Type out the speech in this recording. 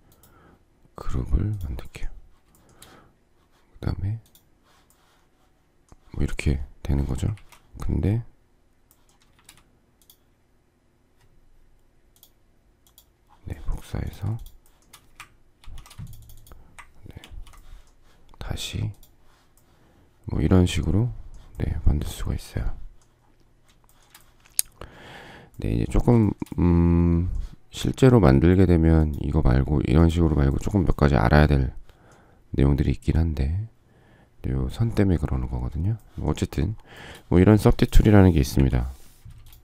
그룹을 만들게요. 그 다음에 뭐 이렇게 되는 거죠. 근데 네, 복사해서 네, 다시 뭐 이런 식으로 네, 만들 수가 있어요. 네, 이제 조금 실제로 만들게 되면 이거 말고 이런 식으로 말고 조금 몇 가지 알아야 될 내용들이 있긴 한데 요 선 때문에 그러는 거거든요. 어쨌든 뭐 이런 서브티툴이라는 게 있습니다.